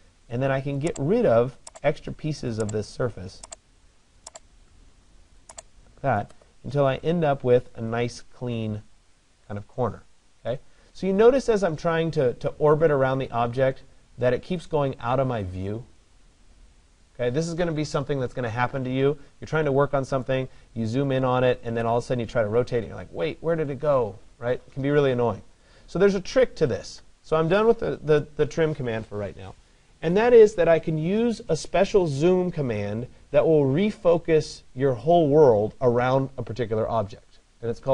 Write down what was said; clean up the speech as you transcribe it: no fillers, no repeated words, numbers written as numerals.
and then I can get rid of extra pieces of this surface, like that, until I end up with a nice clean kind of corner. Okay? So you notice as I'm trying to orbit around the object that it keeps going out of my view. Okay? This is going to be something that's going to happen to you. You're trying to work on something, you zoom in on it, and then all of a sudden you try to rotate it, and you're like, wait, where did it go? Right? It can be really annoying. So there's a trick to this. So I'm done with the trim command for right now. And that is that I can use a special zoom command that will refocus your whole world around a particular object. And it's called